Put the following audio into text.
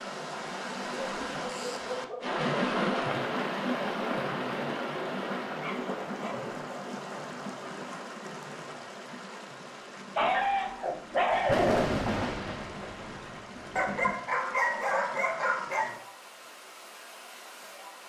(no speech)